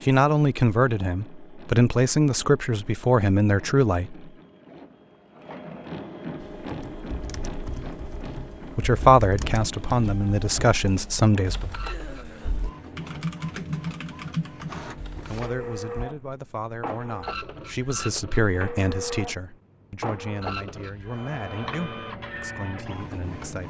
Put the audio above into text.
He not only converted him, but in placing the scriptures before him in their true light, which her father had cast upon them in the discussions some days before. And whether it was admitted by the father or not, she was his superior and his teacher. "Georgiana, my dear, you're mad, ain't you?" exclaimed he in an excited